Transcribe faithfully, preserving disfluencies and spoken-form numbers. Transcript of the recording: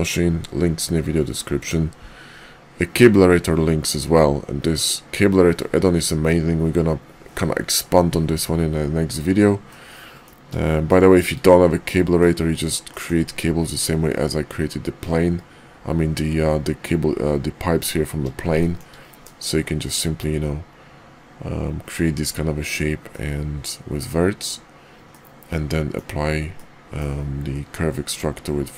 machine, links in the video description. The Cablerator links as well, and this Cablerator add-on is amazing. We're gonna kind of expand on this one in the next video. Uh, by the way, if you don't have a Cablerator, you just create cables the same way as I created the plane. I mean the uh, the cable, uh, the pipes here from the plane. So you can just simply, you know, um, create this kind of a shape and with verts, and then apply um, the curve extractor with